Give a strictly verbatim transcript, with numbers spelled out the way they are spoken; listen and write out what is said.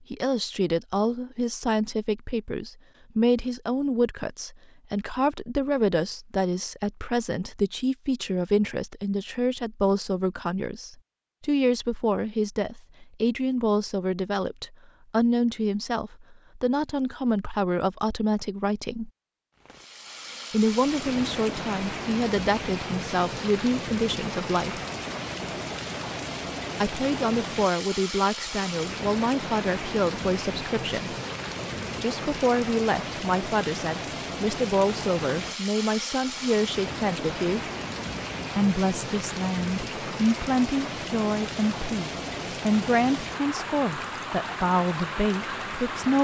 He illustrated all his scientific papers, made his own woodcuts, and carved the reredos that is at present the chief feature of interest in the church at Bolsover-Conyers. Two years before his death Adrian Bolsover developed, unknown to himself, the not uncommon power of automatic writing. In a wonderfully short time he had adapted himself to the new conditions of life. I played on the floor with a black spaniel while my father appealed for a subscription. Just before we left, my father said, "Mister Bolsover, may my son here shake hands with you?" "And bless this land in plenty, joy, and peace, and grant henceforth that foul debate twixt noble